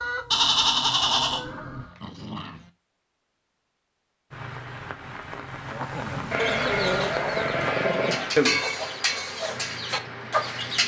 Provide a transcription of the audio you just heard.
2.